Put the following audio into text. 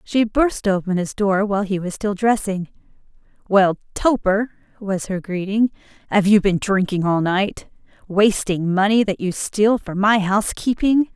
She burst open his door while he was still dressing. "Well, Toper," was her greeting, "have you been drinking all night? Wasting money that you steal for my housekeeping?"